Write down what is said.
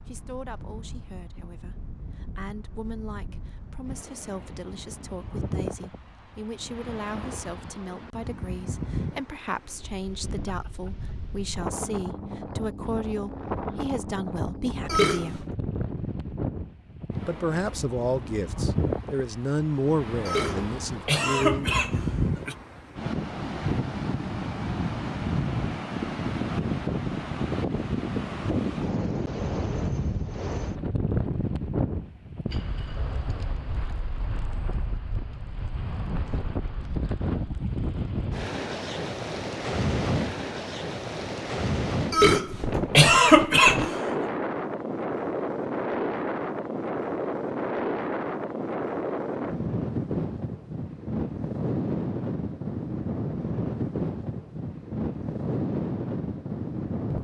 She stored up all she heard, however, and, woman-like, promised herself a delicious talk with Daisy, in which she would allow herself to melt by degrees, and perhaps change the doubtful "we shall see" to a cordial "he has done well, be happy, dear." But perhaps of all gifts, there is none more rare than this of curing.